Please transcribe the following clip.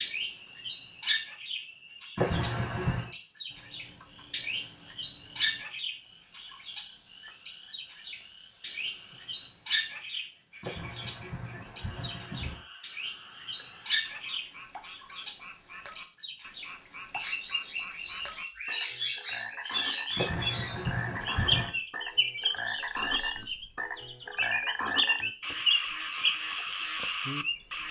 (no speech)